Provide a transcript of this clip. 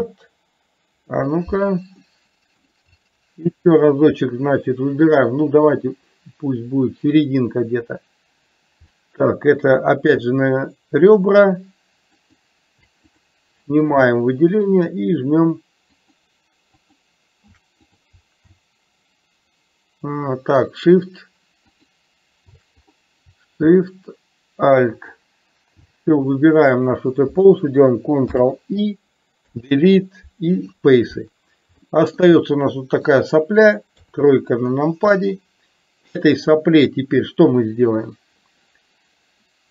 А ну-ка. Еще разочек, значит, выбираем. Ну, давайте, пусть будет серединка где-то. Так, это опять же на ребра. Снимаем выделение и жмем. Так, Shift, Alt. Все, выбираем нашу T-полосу, делаем Ctrl-I, Delete и Space. Остается у нас вот такая сопля, тройка на нампаде. Этой сопле теперь что мы сделаем?